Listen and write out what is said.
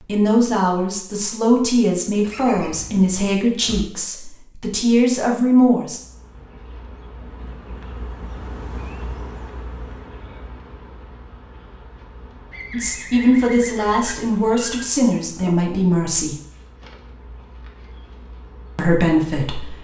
In those hours the slow tears made furrows in his haggard cheeks, the tears of remorse. Even for this last and worst of sinners there might be mercy. For her benefit,